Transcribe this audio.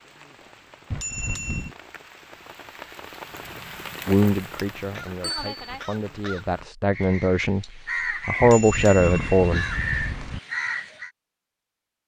wounded creature, and go take profundity of that stagnant ocean. A horrible shadow had fallen.